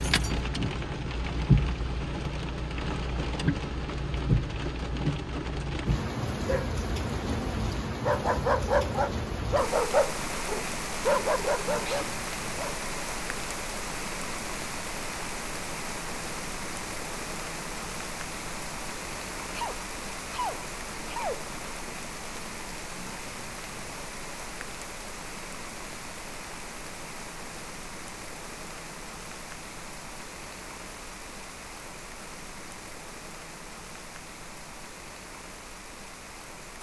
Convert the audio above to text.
(no speech)